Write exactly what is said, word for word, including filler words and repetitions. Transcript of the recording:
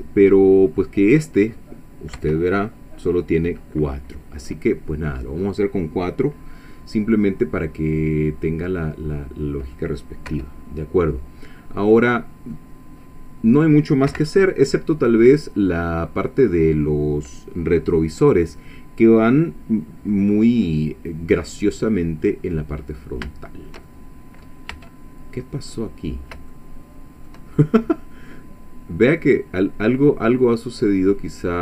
pero pues que este, usted verá, solo tiene cuatro. Así que pues nada, lo vamos a hacer con cuatro, simplemente para que tenga la, la, la lógica respectiva. De acuerdo. Ahora, no hay mucho más que hacer, excepto tal vez la parte de los retrovisores, que van muy graciosamente en la parte frontal. ¿Qué pasó aquí? Vea que al, algo, algo ha sucedido quizá